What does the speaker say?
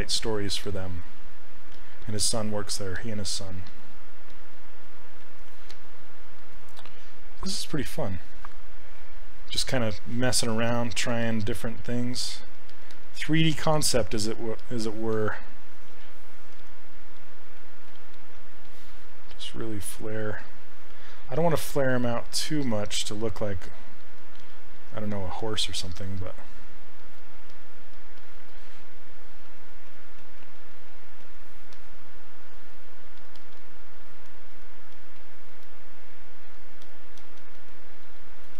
stories for them. And his son works there, he and his son. This is pretty fun. Just kind of messing around, trying different things. 3D concept, as it were. Just really flare. I don't want to flare him out too much to look like, I don't know, a horse or something, but